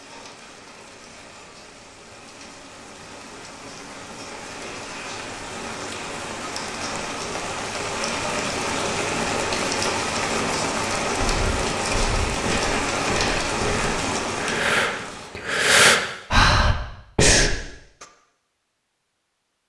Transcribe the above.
(no speech)